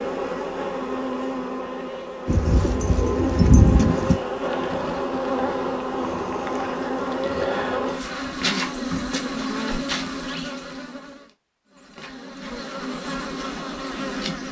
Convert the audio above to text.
(no speech)